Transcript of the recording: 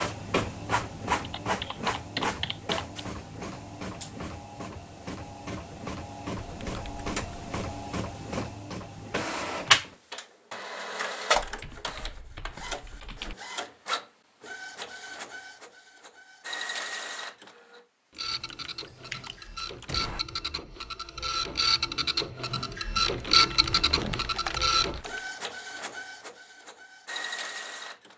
(no speech)